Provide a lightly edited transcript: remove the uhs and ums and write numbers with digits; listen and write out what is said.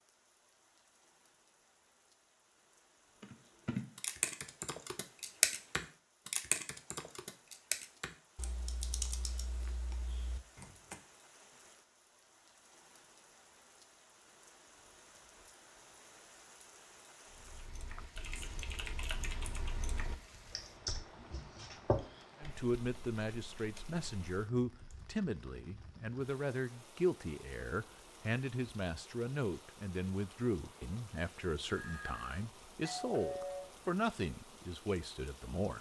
To admit the magistrate's messenger, who timidly and with a rather guilty air handed his master a note and then withdrew. After a certain time is sold, for nothing is wasted at the morgue.